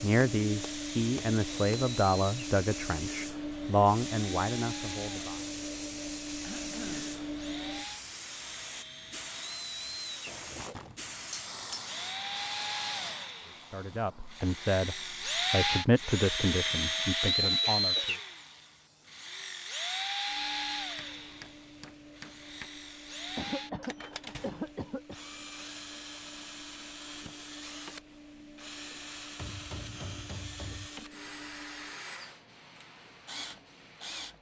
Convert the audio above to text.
Near these, he and the slave Abdallah dug a trench, long and wide enough to hold the body. Started up and said, "I submit to this condition and think it an honor to."